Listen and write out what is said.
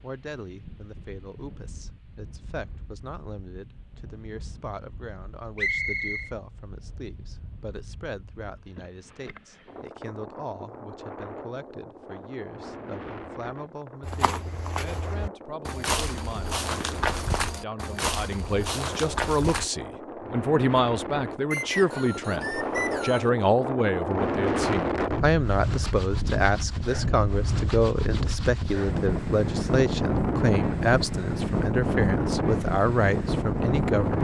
more deadly than the fatal Upus. Its effect was not limited to the mere spot of ground on which the dew fell from its leaves, but it spread throughout the United States. It kindled all which had been collected for years of inflammable material. They had tramped probably 40 miles down from their hiding places just for a look-see, and 40 miles back they would cheerfully tramp, chattering all the way over what they had seen. I am not disposed to ask this Congress to go into speculative legislation, claim abstinence from interference with our rights from any government